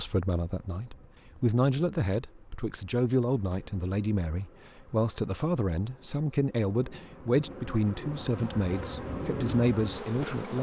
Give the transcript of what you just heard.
Hunsford Manor that night, with Nigel at the head, betwixt the jovial old knight and the Lady Mary, whilst at the farther end Samkin Aylward, wedged between two servant maids, kept his neighbours in alternate